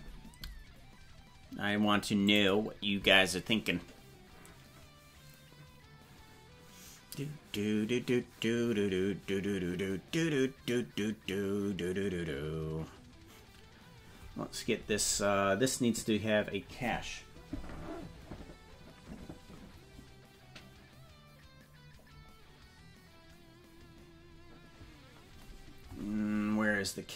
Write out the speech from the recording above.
I want to know what you guys are thinking. Let's get this. This needs to have a cache. Where is the